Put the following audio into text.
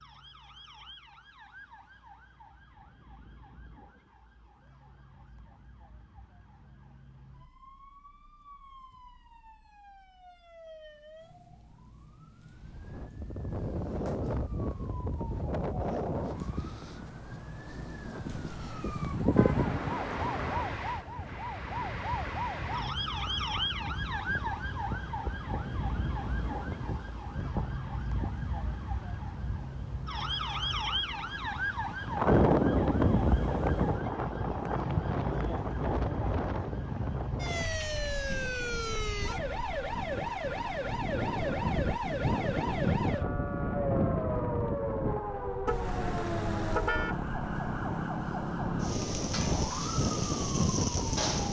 (no speech)